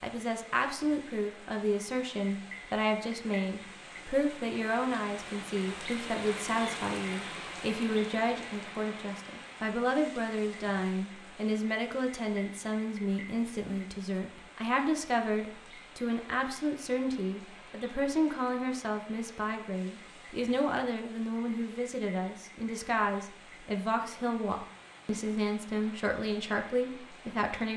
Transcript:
I possess absolute proof of the assertion that I have just made, proof that your own eyes can see, proof that would satisfy you if you were judged in a court of justice. My beloved brother is dying, and his medical attendant summons me instantly to Zurich. I have discovered to an absolute certainty that the person calling herself Miss Bygrave is no other than the woman who visited us in disguise at Vauxhall Walk. Mrs. Anscombe, shortly and sharply, without turning